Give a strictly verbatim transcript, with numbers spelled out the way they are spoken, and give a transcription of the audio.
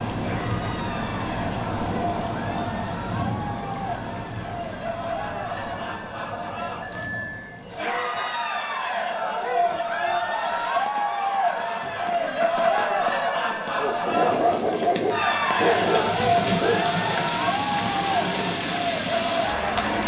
(no speech)